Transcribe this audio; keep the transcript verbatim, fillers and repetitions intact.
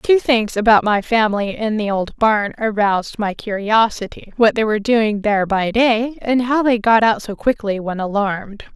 Two things about my family in the old barn aroused my curiosity: what they were doing there by day, and how they got out so quickly when alarmed.